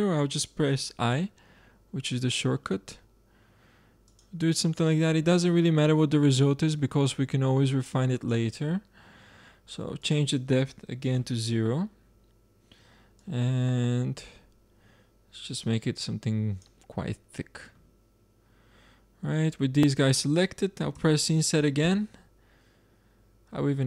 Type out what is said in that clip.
I'll just press I, which is the shortcut. Do it something like that. It doesn't really matter what the result is because we can always refine it later. So I'll change the depth again to 0. And let's just make it something quite thick. Right, with these guys selected, I'll press Inset again. I'll even